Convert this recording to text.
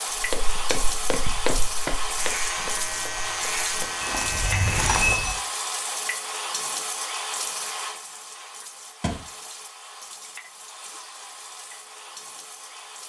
(no speech)